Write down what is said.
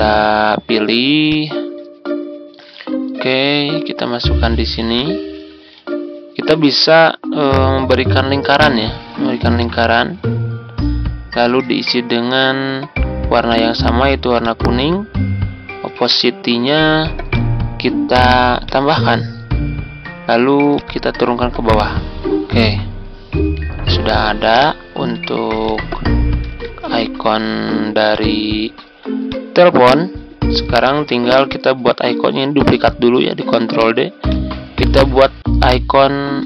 Kita pilih. Oke, kita masukkan di sini. Kita bisa memberikan lingkaran ya, lalu diisi dengan warna yang sama, yaitu warna kuning. Opacity-nya kita tambahkan, lalu kita turunkan ke bawah. Oke, sudah ada untuk icon dari telepon. Sekarang tinggal kita buat ikonnya, ini duplikat dulu ya, di Ctrl D. Kita buat icon